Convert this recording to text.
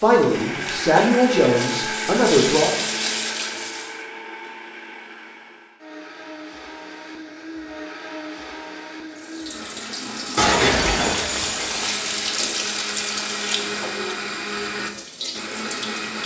Finally, Samuel Jones, another draw.